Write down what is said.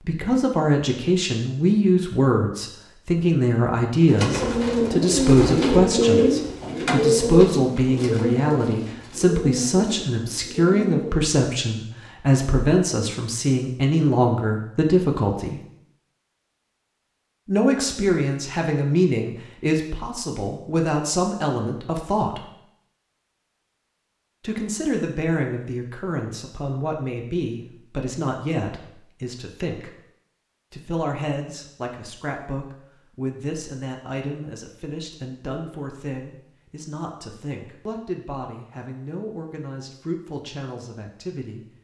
Because of our education, we use words, thinking they are ideas, to dispose of questions, the disposal being in reality simply such an obscuring of perception as prevents us from seeing any longer the difficulty. No experience having a meaning is possible without some element of thought. To consider the bearing of the occurrence upon what may be, but is not yet, is to think. To fill our heads, like a scrapbook, with this and that item as a finished and done-for thing, is not to think. Collected body, having no organized fruitful channels of activity,